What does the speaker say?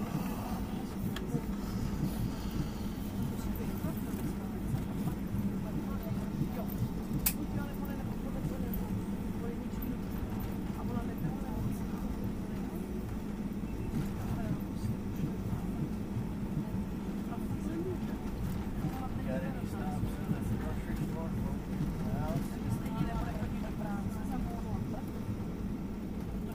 (no speech)